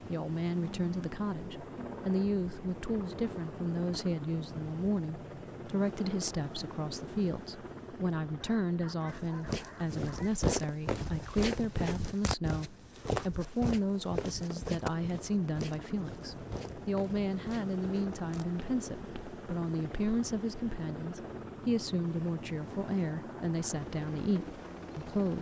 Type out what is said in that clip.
The old man returned to the cottage, and the youth, with tools different from those he had used in the morning, directed his steps across the fields. When I returned, as often as it was necessary, I cleared their path from the snow, and performed those offices that I had seen done by Felix. The old man had in the meantime been pensive, but on the appearance of his companions he assumed a more cheerful air, and they sat down to eat, and clothed